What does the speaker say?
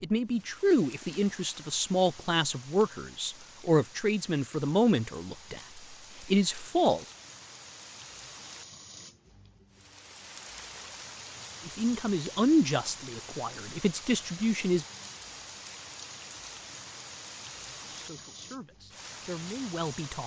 It may be true if the interests of a small class of workers or of tradesmen for the moment are looked at. It is false if income is unjustly acquired, if its distribution is social service. There may well be talk